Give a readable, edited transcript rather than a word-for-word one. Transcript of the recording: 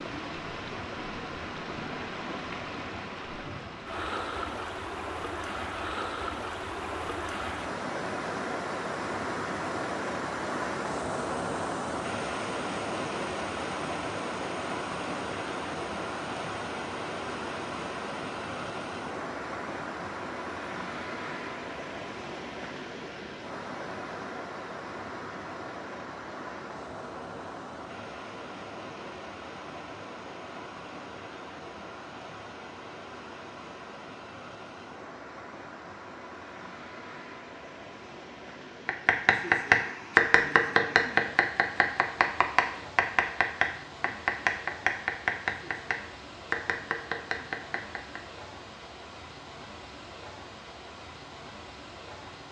(no speech)